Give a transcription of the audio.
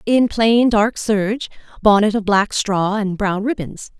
In plain dark serge, bonnet of black straw and brown ribbons.